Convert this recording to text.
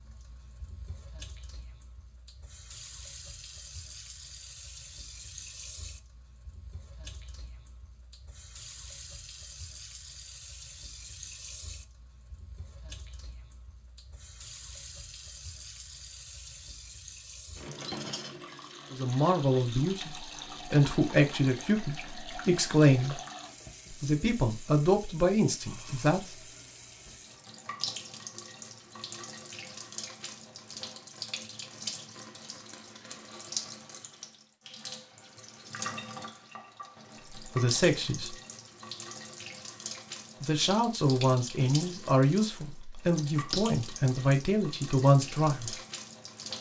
The marvel of beauty, and who actually Cupid exclaimed, "The people adopt by instinct that..." The sexiest. The shouts of one's enemies are useful and give point and vitality to one's triumph.